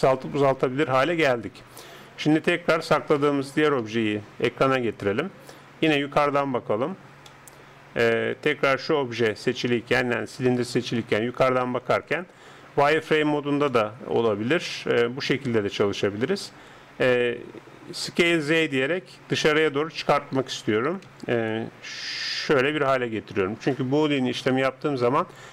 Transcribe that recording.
azaltabilir hale geldik. Şimdi tekrar sakladığımız diğer objeyi ekrana getirelim. Yine yukarıdan bakalım. Tekrar şu obje seçiliyken, yani silindir seçiliyken yukarıdan bakarken wireframe modunda da olabilir. Bu şekilde de çalışabiliriz. Scale Z diyerek dışarıya doğru çıkartmak istiyorum. Şöyle bir hale getiriyorum. Çünkü boolean işlemi yaptığım zaman